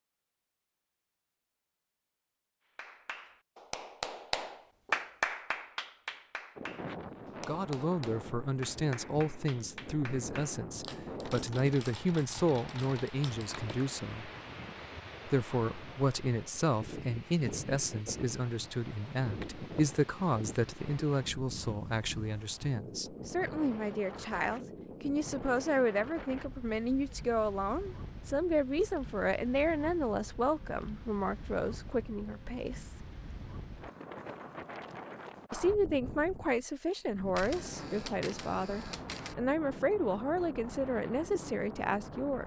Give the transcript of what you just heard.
God alone therefore understands all things through his essence, but neither the human soul nor the angels can do so. Therefore what in itself and in its essence is understood in act is the cause that the intellectual soul actually understands. Certainly, my dear child. Can you suppose I would ever think of permitting you to go alone? Some good reason for it, and they are nonetheless welcome, remarked Rose, quickening her pace. I seem to think mine quite sufficient, Horace, replied his father, and I am afraid will hardly consider it necessary to ask yours.